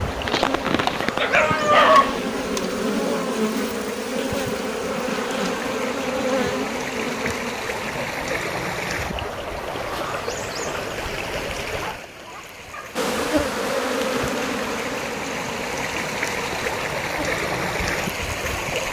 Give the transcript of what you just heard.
(no speech)